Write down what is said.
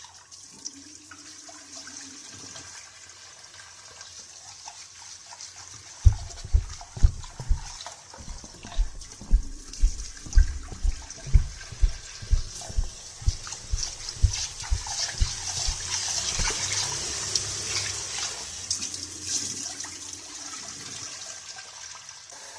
(no speech)